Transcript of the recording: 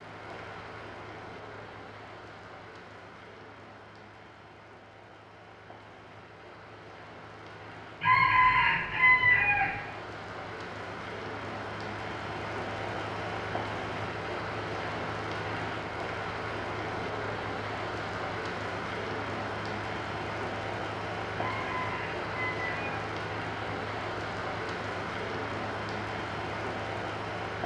(no speech)